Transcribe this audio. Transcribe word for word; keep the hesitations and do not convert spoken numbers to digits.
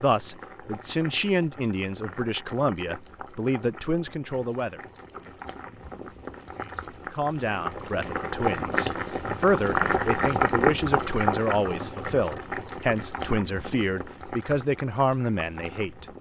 Thus, the Tsimshian Indians of British Columbia believe that twins control the weather. Calm down, breath of the twins. Further, they think that the wishes of twins are always fulfilled. Hence, twins are feared because they can harm the men they hate.